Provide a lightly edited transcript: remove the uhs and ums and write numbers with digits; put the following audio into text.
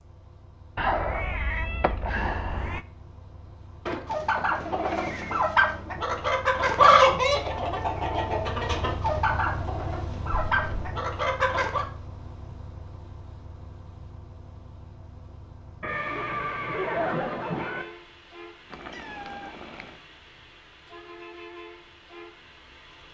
(no speech)